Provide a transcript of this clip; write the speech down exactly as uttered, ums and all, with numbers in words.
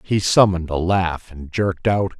He summoned a laugh and jerked out,